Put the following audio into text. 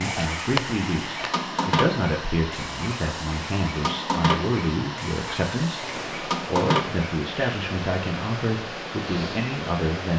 I briefly do. It does not appear to me that my hand is unworthy your acceptance, or that the establishment I can offer would be any other than